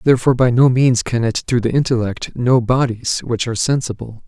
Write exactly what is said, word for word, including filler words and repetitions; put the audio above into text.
therefore by no means can it through the intellect know bodies which are sensible.